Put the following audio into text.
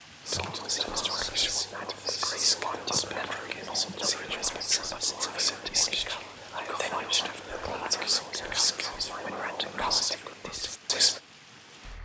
Someone seems to raise your face on discovery and also to respect some sophistication. I managed to have the lots of skills when random positive this.